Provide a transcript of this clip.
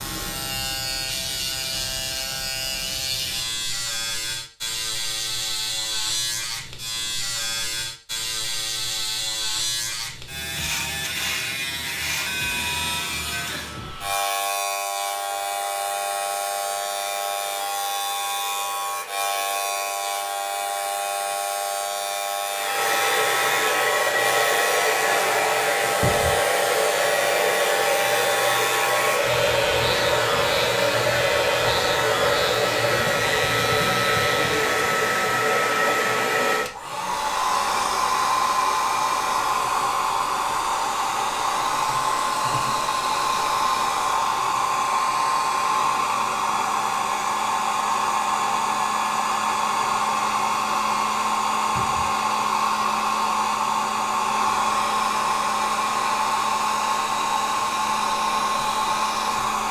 (no speech)